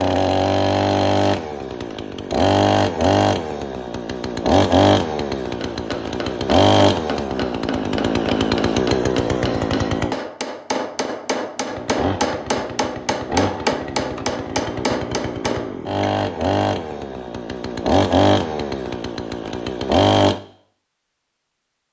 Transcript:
(no speech)